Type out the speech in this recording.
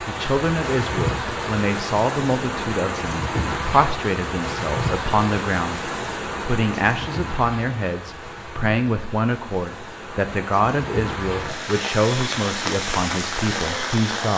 The children of Israel, when they saw the multitude of them, prostrated themselves upon the ground, putting ashes upon their heads, praying with one accord, that the God of Israel would show his mercy upon his people, whose God